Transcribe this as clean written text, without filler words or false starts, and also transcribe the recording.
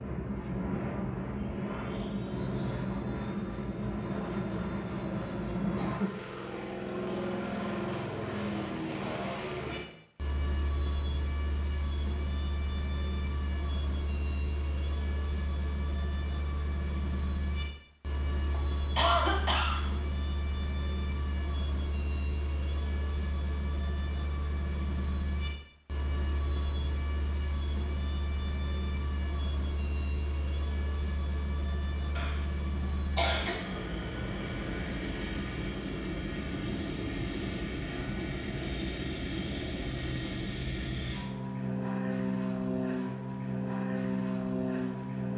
(no speech)